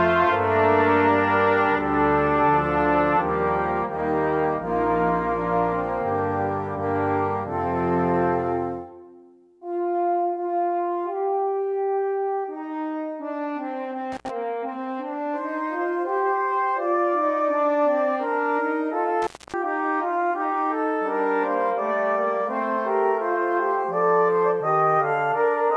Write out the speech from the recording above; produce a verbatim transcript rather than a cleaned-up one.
(no speech)